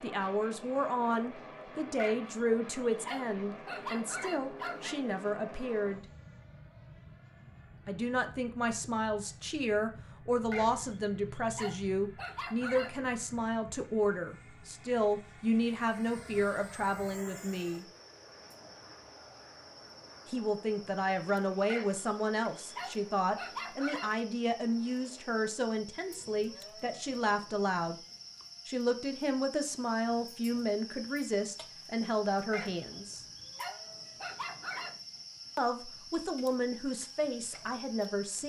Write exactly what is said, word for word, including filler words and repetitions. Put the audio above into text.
The hours wore on, the day drew to its end, and still she never appeared. I do not think my smiles cheer, or the loss of them depresses you. Neither can I smile to order. Still, you need have no fear of traveling with me. He will think that I have run away with someone else, she thought, and the idea amused her so intensely that she laughed aloud. She looked at him with a smile few men could resist and held out her hands. Love with a woman whose face I had never seen.